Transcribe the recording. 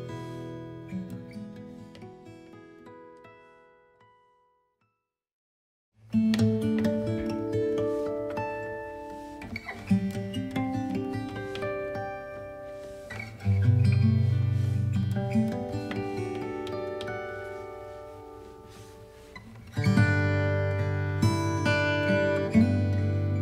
(no speech)